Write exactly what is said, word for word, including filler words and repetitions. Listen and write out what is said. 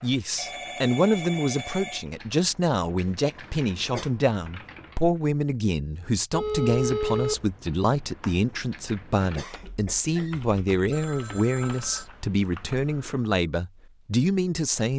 Yes, and one of them was approaching it just now when Jack Penny shot him down. Poor women again, who stopped to gaze upon us with delight at the entrance of Barnet, and seemed by their air of weariness to be returning from labour. Do you mean to say